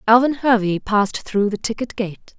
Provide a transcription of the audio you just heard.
Alvin Hervey passed through the ticket gate.